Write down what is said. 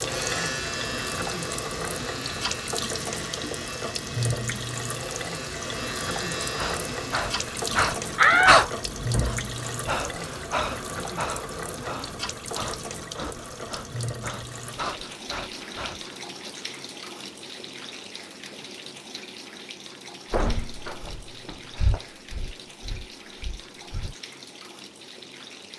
(no speech)